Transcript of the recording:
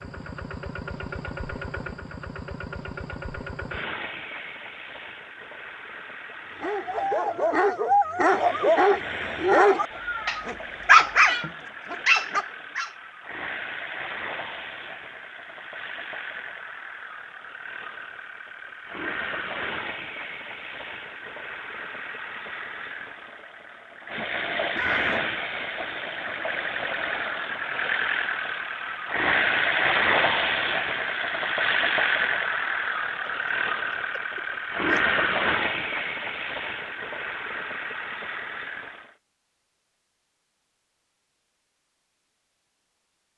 (no speech)